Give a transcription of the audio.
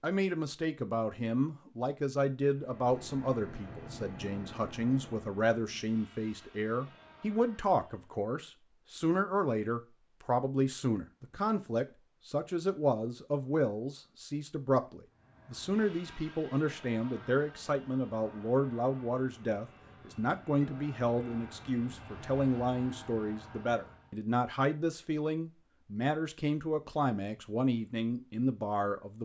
I made a mistake about him, like as I did about some other people, said James Hutchings with a rather shamefaced air. He would talk, of course, sooner or later, probably sooner. The conflict, such as it was, of wills, ceased abruptly. The sooner these people understand that their excitement about Lord Loudwater's death is not going to be held an excuse for telling lying stories, the better. He did not hide this feeling. Matters came to a climax one evening in the bar of the